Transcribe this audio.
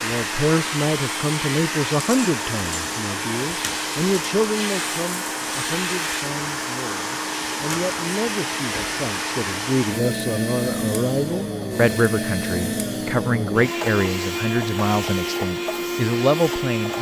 Your parents might have come to Naples 100 times, my dears, and your children may come 100 times more, and yet never see the sights that have greeted us on our arrival. Red River Country, covering great areas of hundreds of miles in extent, is a level plain